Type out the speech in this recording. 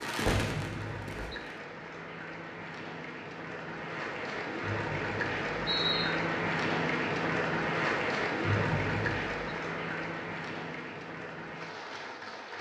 (no speech)